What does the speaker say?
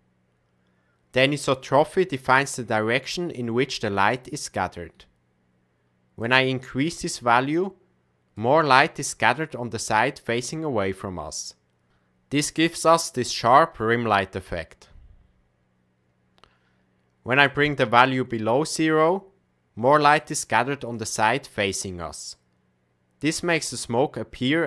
The anisotropy defines the direction in which the light is scattered. When I increase this value, more light is scattered on the side facing away from us. This gives us this sharp rim light effect. When I bring the value below 0, more light is scattered on the side facing us. This makes the smoke appear